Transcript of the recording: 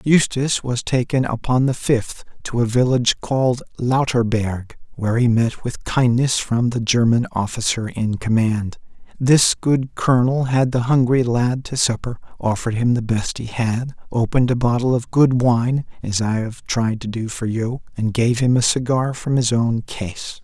Eustace was taken upon the 5th to a village called Lauterberg, where he met with kindness from the German officer in command. This good colonel had the hungry lad to supper, offered him the best he had, opened a bottle of good wine, as I have tried to do for you, and gave him a cigar from his own case.